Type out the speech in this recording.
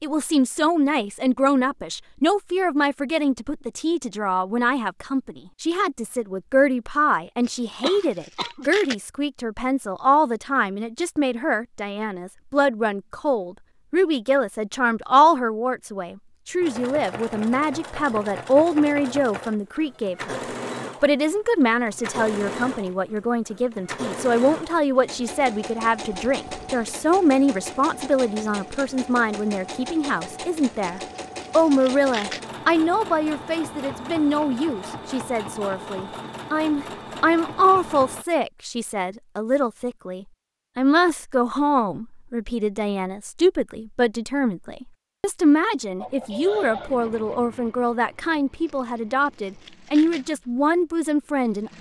It will seem so nice and grown-uppish, no fear of my forgetting to put the tea to draw when I have company. She had to sit with Gertie Pye, and she hated it. Gertie squeaked her pencil all the time, and it just made her, Diana's, blood run cold. Ruby Gillis had charmed all her warts away, true's you live, with a magic pebble that old Mary Jo from the creek gave her. But it isn't good manners to tell your company what you're going to give them to eat, so I won't tell you what she said we could have to drink. There are so many responsibilities on a person's mind when they're keeping house, isn't there? Oh, Marilla, I know by your face that it's been no use, she said sorrowfully. I'm awful sick, she said, a little thickly. I must go home, repeated Diana, stupidly but determinedly. Just imagine if you were a poor little orphan girl that kind people had adopted, and you were just one bosom friend in